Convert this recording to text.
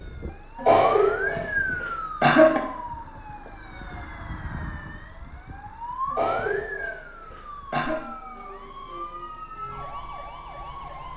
(no speech)